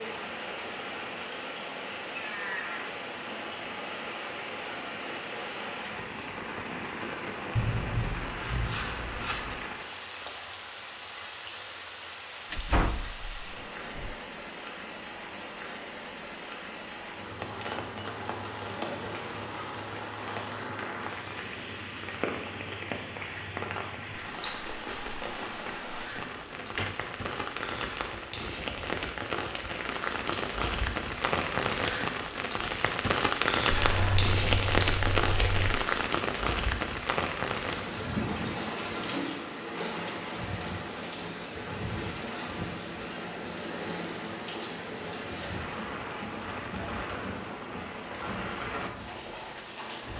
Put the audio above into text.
(no speech)